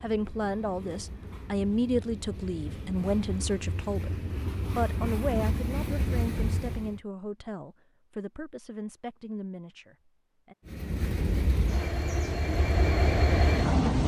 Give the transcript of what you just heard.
Having planned all this, I immediately took leave and went in search of Talbot. But on the way I could not refrain from stepping into a hotel for the purpose of inspecting the miniature.